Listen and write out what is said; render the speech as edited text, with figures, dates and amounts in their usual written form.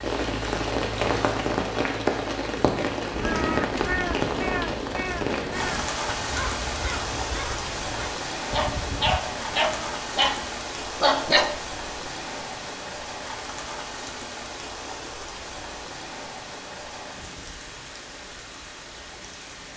(no speech)